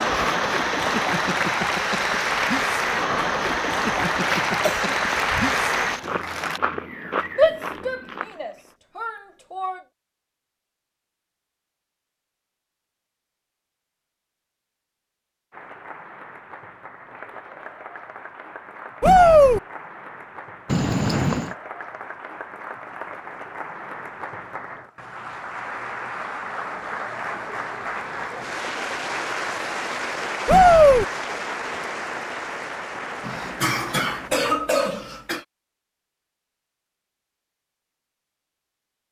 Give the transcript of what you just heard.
Mr. Penis, turn toward... Woo!